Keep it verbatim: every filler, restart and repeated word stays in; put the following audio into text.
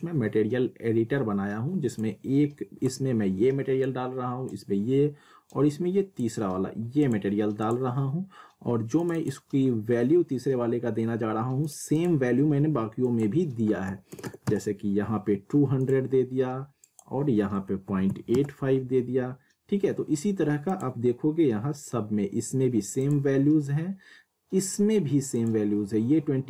मैं material editor बनाया हूं, जिसमें एक इसमें मैं ये मटेरियल डाल रहा हूं, इसमें ये, और इसमें ये तीसरा वाला ये मटेरियल डाल रहा हूं। और जो मैं इसकी वैल्यू तीसरे वाले का देना जा रहा हूं, सेम वैल्यू मैंने बाकियों में भी दिया है। जैसे कि यहाँ पे टू हंड्रेड दे दिया और यहाँ पे पॉइंट एट फाइव दे दिया। ठीक है, तो इसी तरह का आप देखोगे यहाँ सब में, इसमें भी सेम वैल्यूज हैं, इसमें भी सेम वैल्यूज है। ये ट्वेंटी